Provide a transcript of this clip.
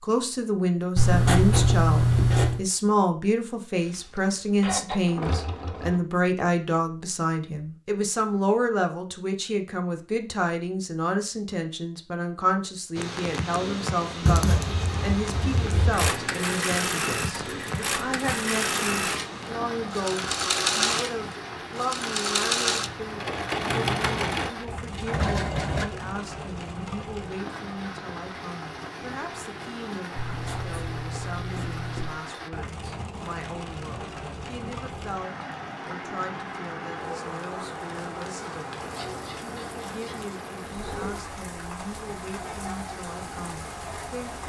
Close to the window sat Moon's child, his small, beautiful face pressed against the panes, and the bright-eyed dog beside him. It was some lower level to which he had come with good tidings and honest intentions, but unconsciously he had held himself above it, and his people felt and resented this. If I had met you long ago, you would have loved me, and I would have been forgive me if you ask me, and you will wait for me till I come. Perhaps the key in his failure was sounded in his last words, my own world. He had never felt or tried to feel that this narrow sphere was civil. Forgive me if you ask him, and he will wait for me till I come.